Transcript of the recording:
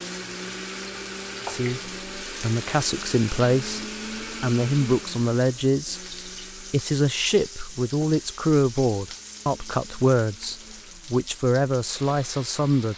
See, and the cassocks in place, and the hymn books on the ledges. It is a ship with all its crew aboard, sharp-cut words, which forever slice asunder